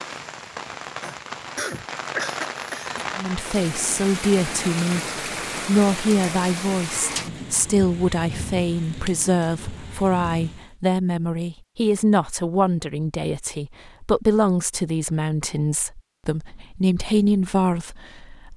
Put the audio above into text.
And face so dear to me, nor hear thy voice, still would I fain preserve for aye their memory. He is not a wandering deity, but belongs to these mountains, them named Hainian Varth,